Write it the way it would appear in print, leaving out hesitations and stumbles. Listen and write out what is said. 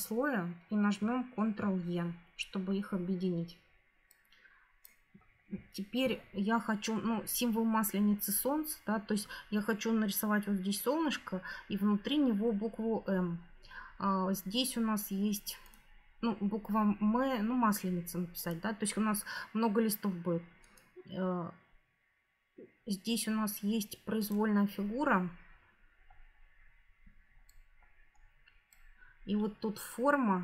слоя и нажмем Ctrl-E, чтобы их объединить. Теперь я хочу, символ масленицы солнца, да, то есть я хочу нарисовать вот здесь солнышко и внутри него букву М. Здесь у нас есть, буква М, масленица написать, да, то есть у нас много листов будет. Здесь у нас есть произвольная фигура. И вот тут форма.